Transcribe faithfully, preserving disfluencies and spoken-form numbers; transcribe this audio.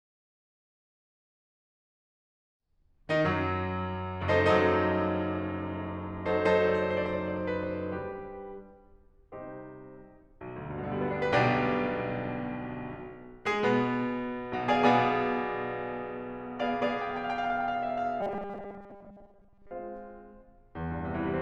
(no speech)